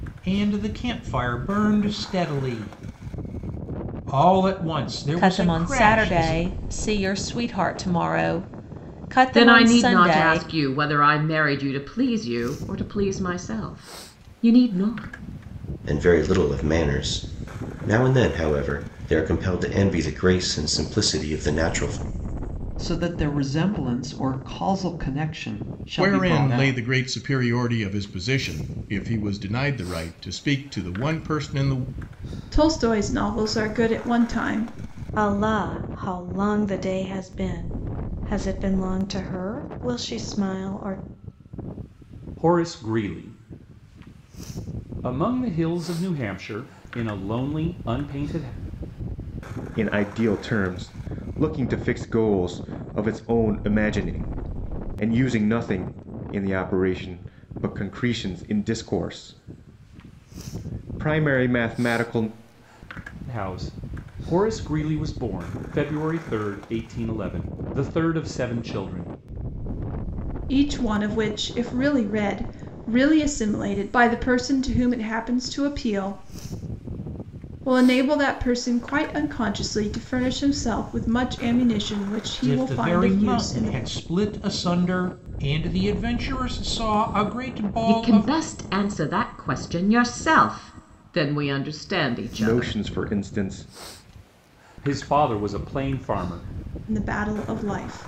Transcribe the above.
and the campfire burned steadily. All at once there was a crash. Cut them on Saturday, see your sweetheart tomorrow. Cut them on Sunday. Then I need not ask you whether I married you to please you or to please myself. You need not. And very little of manners. Now and then, however, they are compelled to envy the grace and simplicity of the natural. So that their resemblance or causal connection shall be brought out. Wherein lay the great superiority of his position, if he was denied the right to speak to the one person in the... Tolstoy's novels are good at one time. Allah, how long the day has been. Has it been long to her? Will she smile or... Horace Greeley. Among the hills of New Hampshire, in a lonely, unpainted... In ideal terms, looking to fix goals of its own imagining, and using nothing in the operation but concretions in discourse. Primary mathematical... House. Horace Greeley was born February 3rd, 1811, the third of 7 children. Each one of which, if really read, really assimilated by the person to whom it happens to appeal, will enable that person quite unconsciously to furnish himself with much ammunition which he will find of use in... If the very mountain had split asunder, and the adventurers saw a great ball of... You can best answer that question yourself. Then we understand each other. Notions, for instance. His father was a plain farmer. In the battle of life.